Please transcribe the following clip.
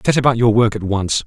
Set about your work at once.